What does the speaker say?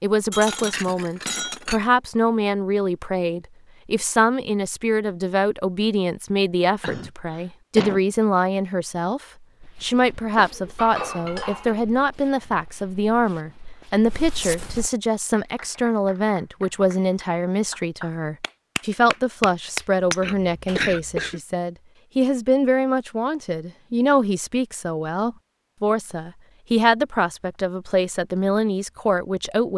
It was a breathless moment. Perhaps no man really prayed, if some in a spirit of devout obedience made the effort to pray. Did the reason lie in herself? She might perhaps have thought so if there had not been the facts of the armor, and the picture to suggest some external event which was an entire mystery to her. She felt the flush spread over her neck and face as she said, "He has been very much wanted. You know he speaks so well." Forza. He had the prospect of a place at the Milanese court which outweighed